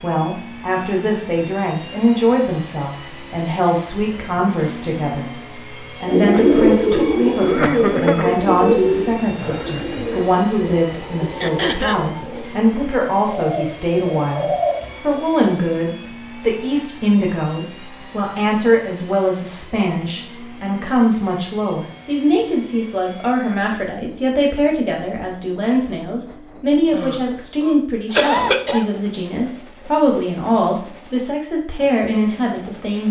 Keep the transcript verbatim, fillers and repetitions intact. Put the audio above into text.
Well, after this they drank and enjoyed themselves, and held sweet converse together. And then the prince took leave of her, and went on to the second sister, the one who lived in a silver palace, and with her also he stayed a while. For woolen goods, the East Indigo will answer as well as the Spanish, and comes much lower. These naked sea slugs are hermaphrodites, yet they pair together, as do land snails, many of which have extremely pretty shells. These of the genus, probably in all, the sexes pair and inhabit the same